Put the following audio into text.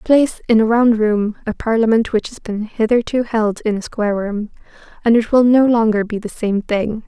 Place in a round room a parliament which has been hitherto held in a square room, and it will no longer be the same thing.